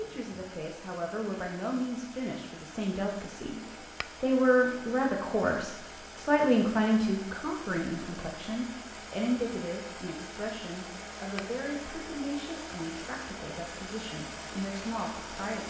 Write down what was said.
Features of the face, however, were by no means finished with the same delicacy. They were rather coarse, slightly inclining to conquering in complexion, and indicative in expression of a very pertinacious and practical disposition in their small society.